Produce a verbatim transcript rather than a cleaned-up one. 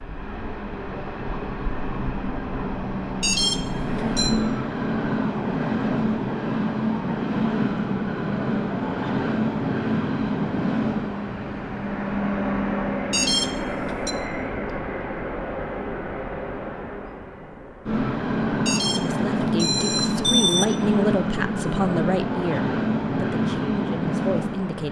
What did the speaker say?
Upon the right ear, but the change in his voice indicated